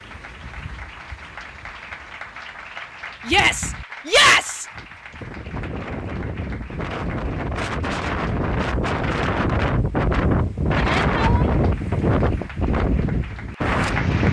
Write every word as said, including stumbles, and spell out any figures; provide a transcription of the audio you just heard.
Yes! Yes!